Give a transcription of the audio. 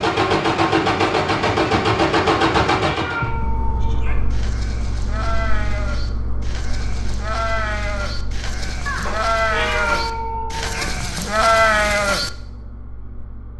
(no speech)